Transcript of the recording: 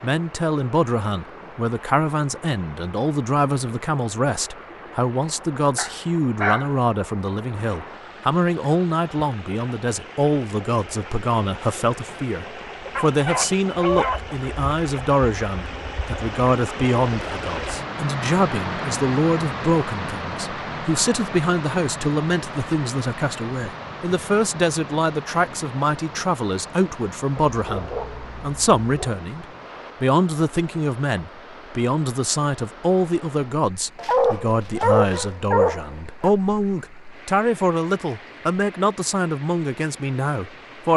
Men tell in Bodrahan, where the caravans end and all the drivers of the camels rest, how once the gods hewed Ranarada from the living hill, hammering all night long beyond the desert. All the gods of Pegana have felt a fear, for they have seen a look in the eyes of Dorijan that regardeth beyond the gods. And Jabin is the lord of broken things, who sitteth behind the house to lament the things that are cast away. In the first desert lie the tracks of mighty travellers outward from Bodrahan, and some returning. Beyond the thinking of men, beyond the sight of all the other gods, regard the eyes of Dorajand. O Mung, tarry for a little, and make not the sign of Mung against me now,